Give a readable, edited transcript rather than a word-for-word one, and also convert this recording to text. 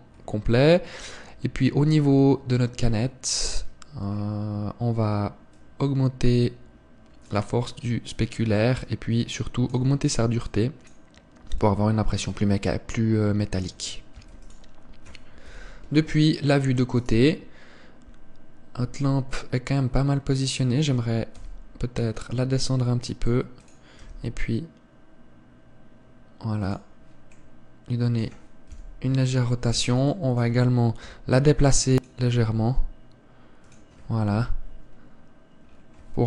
complet. Et puis au niveau de notre canette, on va augmenter la force du spéculaire et puis surtout augmenter sa dureté pour avoir une impression plus métallique. Depuis la vue de côté, notre lampe est quand même pas mal positionnée. J'aimerais peut-être la descendre un petit peu et puis voilà, lui donner une légère rotation. On va également la déplacer légèrement, voilà, pour